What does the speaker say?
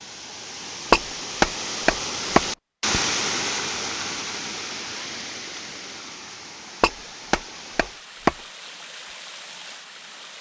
(no speech)